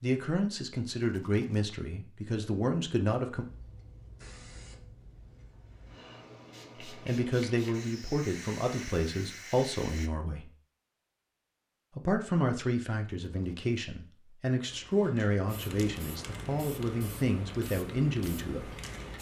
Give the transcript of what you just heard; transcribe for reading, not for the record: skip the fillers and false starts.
The occurrence is considered a great mystery because the worms could not have and because they were reported from other places also in Norway. Apart from our 3 factors of indication, an extraordinary observation is the fall of living things without injury to them.